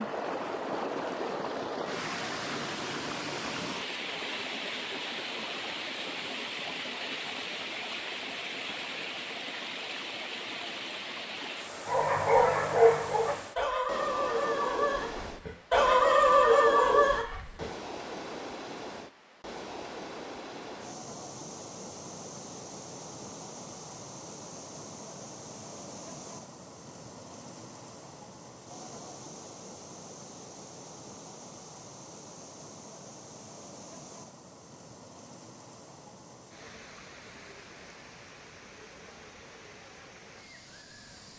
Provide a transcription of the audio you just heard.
(no speech)